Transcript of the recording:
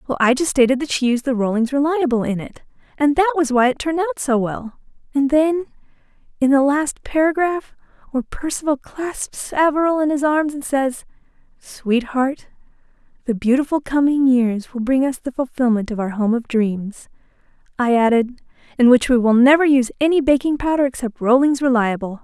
Well, I just stated that she used the Rollings Reliable in it, and that was why it turned out so well. And then, in the last paragraph, where Percival clasps Averil in his arms and says, "Sweetheart, the beautiful coming years will bring us the fulfillment of our home of dreams," I added, "in which we will never use any baking powder except Rollings Reliable."